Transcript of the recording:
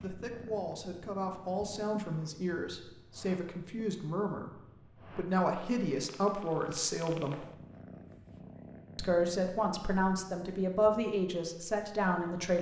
The thick walls had cut off all sound from his ears, save a confused murmur, but now a hideous uproar assailed them. Scourge at once pronounced them to be above the ages set down in the trading